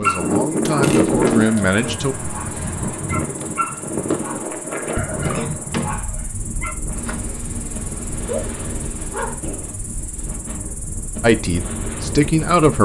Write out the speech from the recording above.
It was a long time before Grim managed to... eye teeth sticking out of her